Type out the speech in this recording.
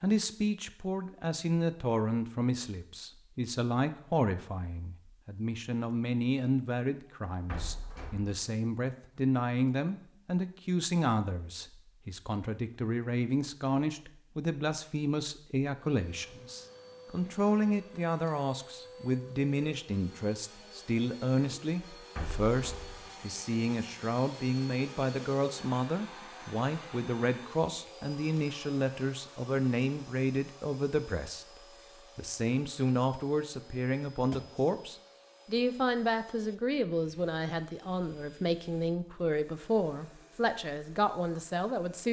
and his speech poured as in a torrent from his lips, is alike horrifying, admission of many and varied crimes, in the same breath denying them and accusing others, his contradictory ravings garnished with the blasphemous ejaculations. Controlling it, the other asks, with diminished interest, still earnestly, the first is seeing a shroud being made by the girl's mother, white with the red cross and the initial letters of her name braided over the breast. The same soon afterwards appearing upon the corpse. Do you find Bath as agreeable as when I had the honor of making the inquiry before? Fletcher has got one to sell that would suit